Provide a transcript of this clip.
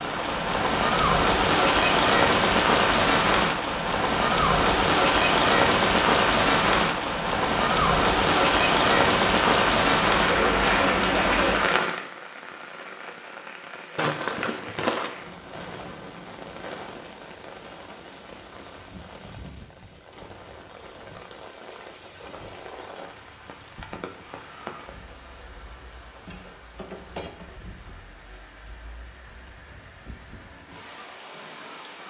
(no speech)